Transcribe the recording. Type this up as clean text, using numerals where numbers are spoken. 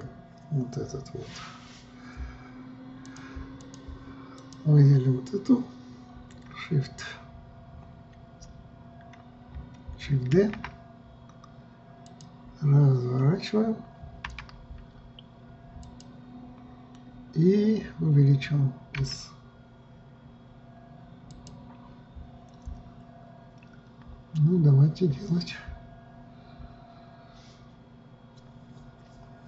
Вот этот вот. Выделим вот эту. Shift-D. Разворачиваем. И увеличиваем S. Ну, давайте делать.